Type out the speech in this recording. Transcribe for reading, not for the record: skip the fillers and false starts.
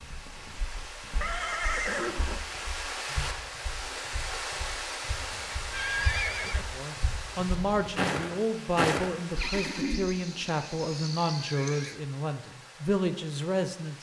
On the margin of the Old Bible in the Presbyterian Chapel of the Non-Jurors in London. Village is resonant